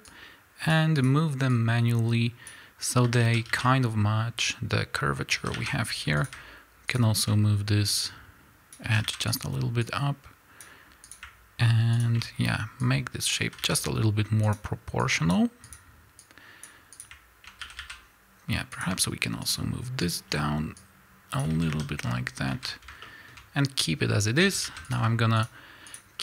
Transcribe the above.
and move them manually so they kind of match the curvature we have here. You can also move this edge just a little bit up, and yeah, make this shape just a little bit more proportional. Yeah, perhaps we can also move this down a little bit like that and keep it as it is. Now I'm gonna